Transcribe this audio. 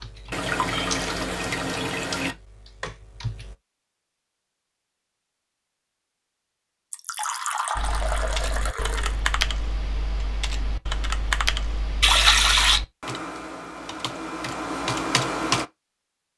(no speech)